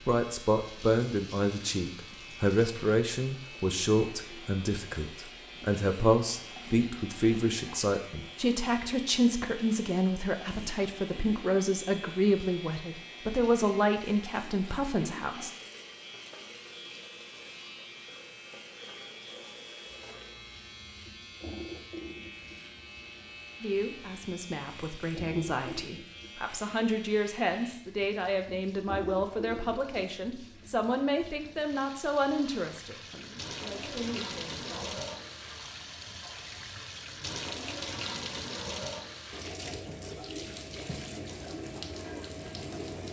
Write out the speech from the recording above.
bright spot burned in either cheek. Her respiration was short and difficult, and her pulse beat with feverish excitement. She attacked her chintz curtains again, with her appetite for the pink roses agreeably whetted. But there was a light in Captain Puffin's house. You? asked Miss Mapp with great anxiety. Perhaps 100 years hence, the date I have named in my will for their publication, someone may think them not so uninterested.